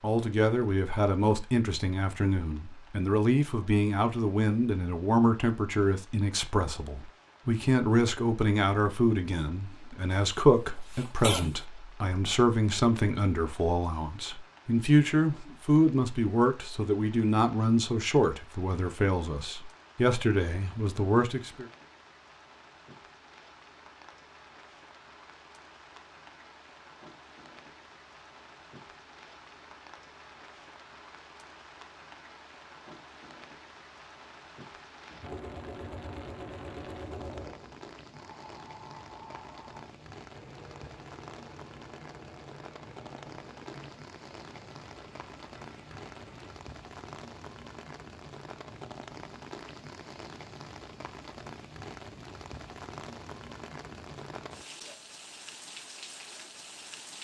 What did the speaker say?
Altogether, we have had a most interesting afternoon, and the relief of being out of the wind and in a warmer temperature is inexpressible. We can't risk opening out our food again, and as cook, at present, I am serving something under full allowance. In future, food must be worked so that we do not run so short if the weather fails us. Yesterday was the worst experience.